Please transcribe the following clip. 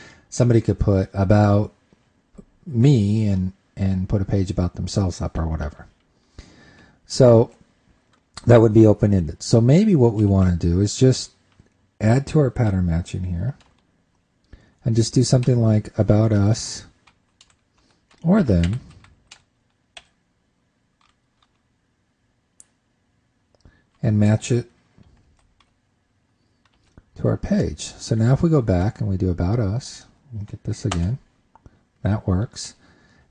somebody could put about me and put a page about themselves up or whatever. So that would be open-ended. So maybe what we want to do is just add to our pattern matching here and just do something like about us or them, and match it to our page. So now if we go back and we do about us, we'll get this again, that works.